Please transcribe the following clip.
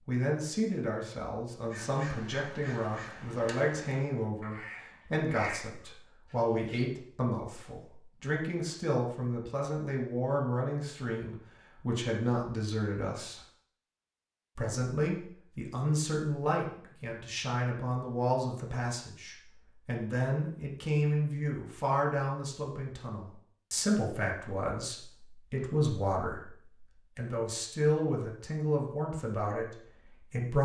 We then seated ourselves on some projecting rock with our legs hanging over and gossiped while we ate a mouthful, drinking still from the pleasantly warm running stream which had not deserted us. Presently, the uncertain light began to shine upon the walls of the passage, and then it came in view far down the sloping tunnel. The simple fact was, it was water, and though still with a tingle of warmth about it, it brought